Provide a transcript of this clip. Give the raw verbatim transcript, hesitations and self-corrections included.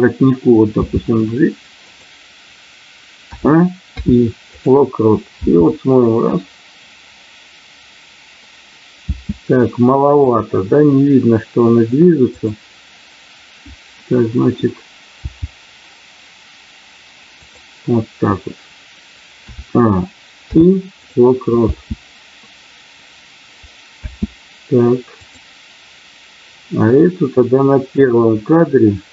воротнику, вот, допустим, жить, а, и локрот. И вот смотрим, раз. Так, маловато, да, не видно, что она движется. Так, значит, вот так вот. А, и локрот. Так. А эту тогда на первом кадре